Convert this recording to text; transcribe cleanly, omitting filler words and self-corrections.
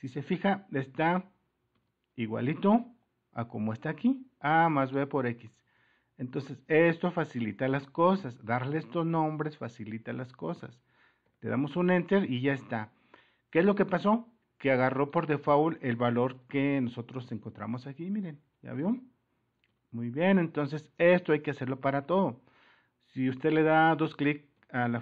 Si se fija, está igualito a como está aquí, A más B por X. Entonces, esto facilita las cosas. Darle estos nombres facilita las cosas. Le damos un Enter y ya está. ¿Qué es lo que pasó? Que agarró por default el valor que nosotros encontramos aquí. Miren, ¿ya vio? Muy bien, entonces esto hay que hacerlo para todo. Si usted le da 2 clics a la